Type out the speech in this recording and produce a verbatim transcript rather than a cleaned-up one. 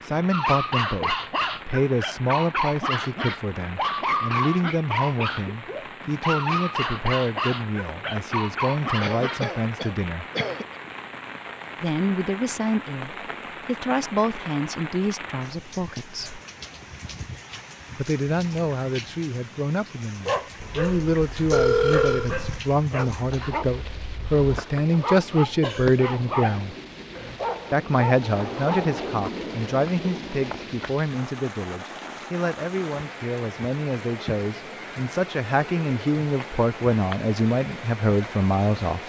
Simon bought them both, paid as small a price as he could for them, and leading them home with him, he told Nina to prepare a good meal, as he was going to invite some friends to dinner. Then, with a resigned air, he thrust both hands into his trouser pockets. But they did not know how the tree had grown up within them. Only little Two Eyes knew that it had sprung from the heart of the goat, for it was standing just where she had buried it in the ground. Jack my Hedgehog mounted his cock, and driving his pigs before him into the village, he let every one kill as many as they chose, and such a hacking and hewing of pork went on as you might have heard from miles off.